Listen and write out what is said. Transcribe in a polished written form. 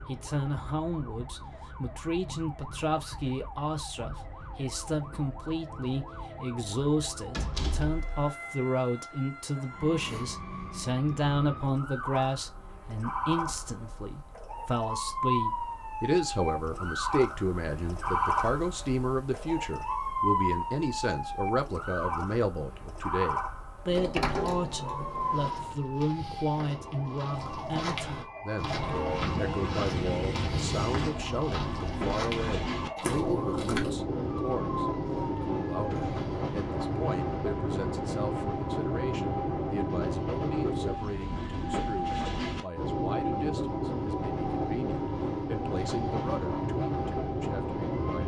He turned homewards, but reaching Petrovsky Ostrov, he stopped completely exhausted, turned off the road into the bushes, sank down upon the grass, and instantly fell asleep. It is, however, a mistake to imagine that the cargo steamer of the future will be in any sense a replica of the mailboat of today. Their departure left the room quiet and rather empty. Then, echoed by the wall, the sound of shouting from far away, mingled with flutes and chords, grew louder. At this point, there presents itself for consideration the advisability of separating the two screws by as wide a distance as may be convenient, and placing the rudder between the two, which have to be provided